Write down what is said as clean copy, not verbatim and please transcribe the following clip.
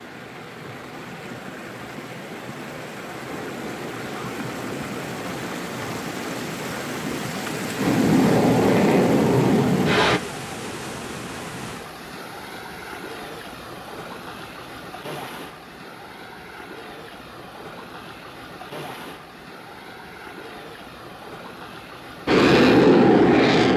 (no speech)